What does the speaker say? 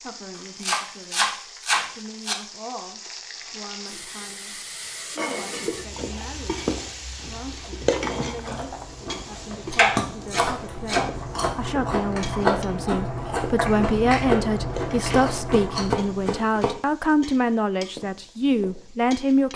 Papyrus nicht so drin. To many of all who are much higher, who are expecting marriage, A short man was saying something, but when Pierre entered, he stopped speaking and went out. I'll come to my knowledge that you lent him your